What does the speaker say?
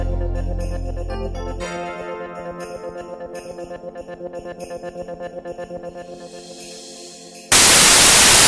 (no speech)